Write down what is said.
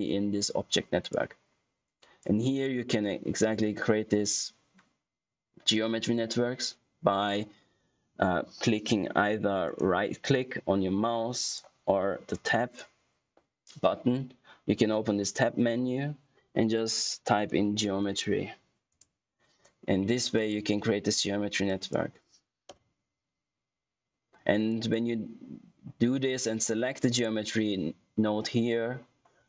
in this object network. And here you can exactly create this geometry networks by clicking either right click on your mouse or the tab button. You can open this tab menu and just type in geometry. And this way you can create this geometry network. And when you do this and select the geometry node here,